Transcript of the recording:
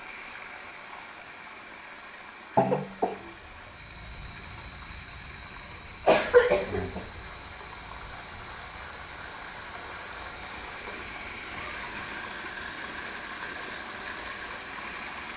(no speech)